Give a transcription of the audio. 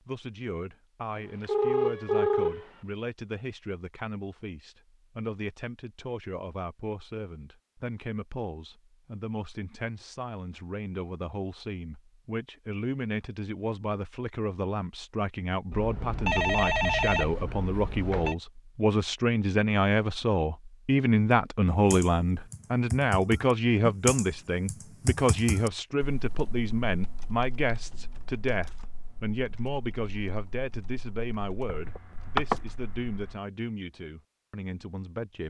Thus adjured, I, in as few words as I could, related the history of the cannibal feast, and of the attempted torture of our poor servant. Then came a pause, and the most intense silence reigned over the whole scene, which, illuminated as it was by the flicker of the lamps striking out broad patterns of light and shadow upon the rocky walls, was as strange as any I ever saw, even in that unholy land. And now, because ye have done this thing, because ye have striven to put these men, my guests, to death, and yet more because ye have dared to disobey my word, this is the doom that I doom you to. Running into one's bedchamber